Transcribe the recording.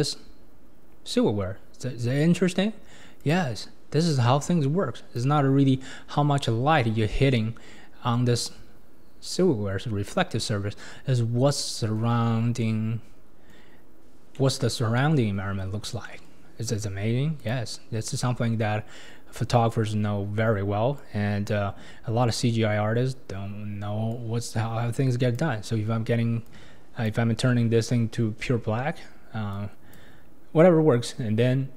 silverware. Is that interesting? Yes, this is how things work. It's not really how much light you're hitting on this silverware's reflective surface, is what's the surrounding environment looks like. Is it amazing? Yes, this is something that photographers know very well, and a lot of CGI artists don't know how things get done. So if I'm turning this thing to pure black, whatever works, and then